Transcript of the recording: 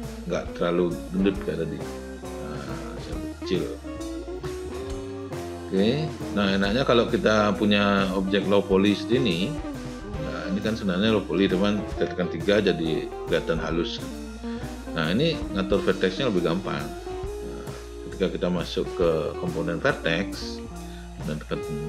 nggak terlalu gendut kayak tadi, kecil. Oke, nah enaknya kalau kita punya objek low poly ini, nah ini kan sebenarnya low poly teman, kita tekan 3 jadi kelihatan halus. Nah ini ngatur vertexnya lebih gampang. Nah, ketika kita masuk ke komponen vertex dan tekan